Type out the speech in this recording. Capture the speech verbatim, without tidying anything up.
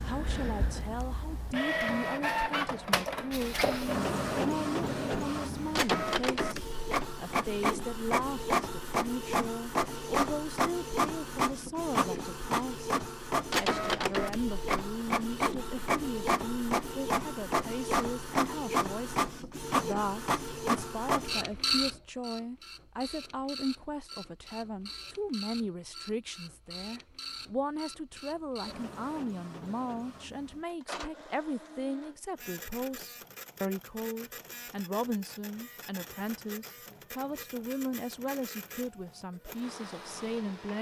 How shall I tell how deeply I repented my cruelty when I looked upon your smiling face, a face that laughed at the future, although still pale from the sorrows of the past. At the other end of the room stood a hideous being with haggard faces and harsh voices. Thus, inspired by a fierce joy, I set out in quest of a tavern. Too many restrictions there. One has to travel like an army on the march and may expect everything except repose. Very cold, and Robinson, an apprentice, covered the women as well as he could with some pieces of sail and blanket.